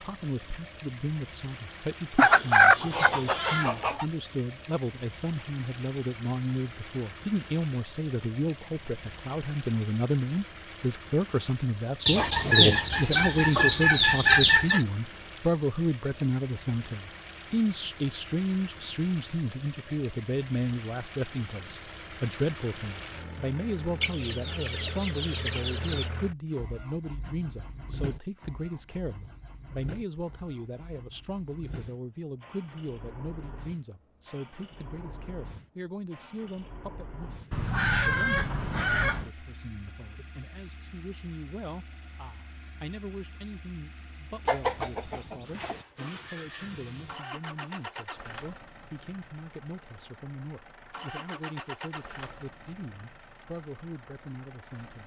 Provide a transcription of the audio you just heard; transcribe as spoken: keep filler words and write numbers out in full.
The coffin was packed to the brim with sawdust, tightly pressed in, the surface lay smooth, understood, leveled, as some hand had leveled it long years before. Didn't Aylmore say that the real culprit at Cloudhampton was another man? His clerk or something of that sort? Without waiting for further talk with anyone, Spargo hurried Breton out of the cemetery. It seems a strange, strange thing to interfere with a dead man's last resting place. A dreadful thing. I may as well tell you that I have a strong belief that they'll reveal a good deal that nobody dreams of, so take the greatest care of them. But I may as well tell you that I have a strong belief that they'll reveal a good deal that nobody dreams of, so take the greatest care of them. We are going to seal them up at once, and to London, whispered Coulson in the forward. And as to wishing you well, ah, I never wished anything but well to your poor father, and this fellow Chamberlain must be young man, said Spargo. He came to Market Milcaster from the north. Without waiting for further talk with anyone, Spargo hurried Breton out of the cemetery.